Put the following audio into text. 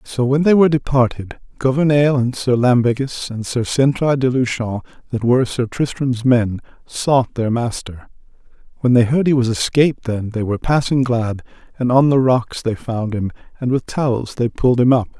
So when they were departed, Gouvernail and Sir Lambegus and Sir Centrai de Luchon, that were Sir Tristram's men, sought their master. When they heard he was escaped then, they were passing glad, and on the rocks they found him, and with towels they pulled him up,